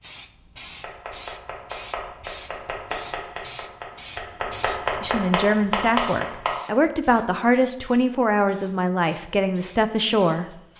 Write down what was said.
And German staff work. I worked about the hardest 24 hours of my life getting the stuff ashore.